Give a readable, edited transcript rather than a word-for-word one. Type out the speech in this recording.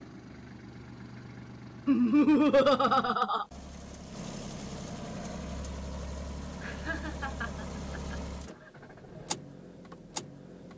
(no speech)